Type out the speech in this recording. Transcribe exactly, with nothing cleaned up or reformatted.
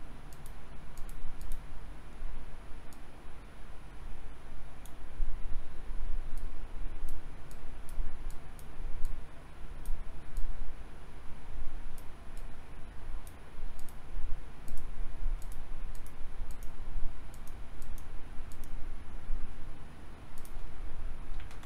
(no speech)